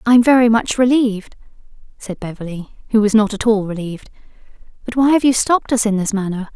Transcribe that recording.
"I'm very much relieved," said Beverly, who was not at all relieved. "But why have you stopped us in this manner?